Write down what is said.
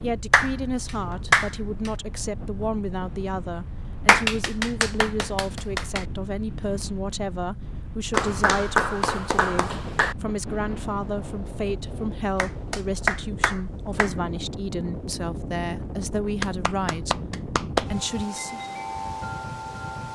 He had decreed in his heart that he would not accept the one without the other, and he was immovably resolved to exact of any person whatever who should desire to force him to live, from his grandfather, from fate, from hell, the restitution of his vanished Eden. Himself there, as though he had a right, and should he see